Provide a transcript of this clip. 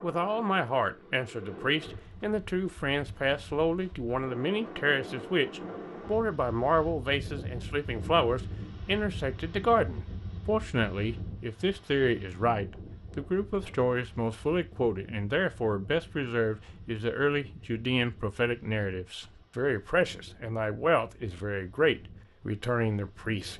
"With all my heart," answered the priest, and the two friends passed slowly to one of the many terraces which, bordered by marble vases and sleeping flowers, intersected the garden. Fortunately, if this theory is right, the group of stories most fully quoted and therefore best preserved is the early Judean prophetic narratives. "Very precious, and thy wealth is very great," returning the priest